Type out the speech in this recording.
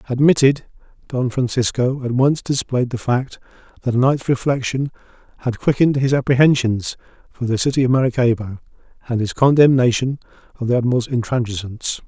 Admitted, Don Francisco at once displayed the fact that a night's reflection had quickened his apprehensions for the city of Maracaibo, and his condemnation of the Admiral's intransigence.